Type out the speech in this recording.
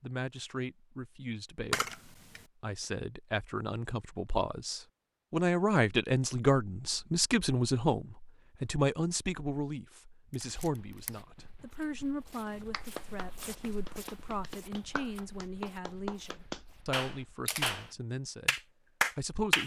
The magistrate refused bail, I said after an uncomfortable pause. When I arrived at Ensley Gardens, Miss Gibson was at home, and to my unspeakable relief, Mrs. Hornby was not. The Persian replied with the threat that he would put the prophet in chains when he had leisure. Silently for a few minutes, and then said, I suppose it